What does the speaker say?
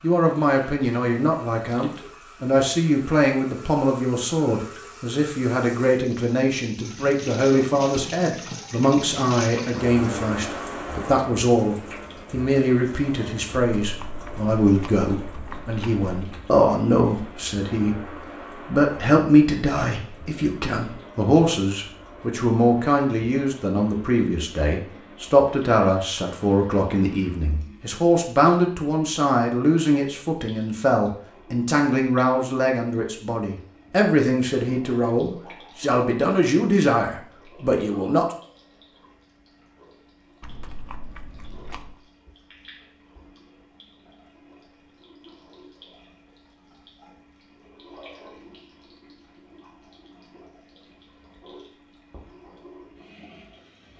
You are of my opinion, are you not, Viscount? And I see you playing with the pommel of your sword, as if you had a great inclination to break the Holy Father's head." The monk's eye again flashed, but that was all. He merely repeated his phrase. "I will go," and he went. "Oh no," said he, "but help me to die, if you can." The horses, which were more kindly used than on the previous day, stopped at Arras at 4 o'clock in the evening. His horse bounded to one side, losing its footing, and fell, entangling Raoul's leg under its body. "Everything," said he to Raoul, "shall be done as you desire, but you will not